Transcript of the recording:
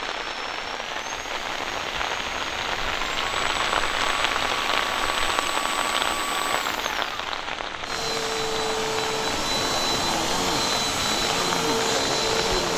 (no speech)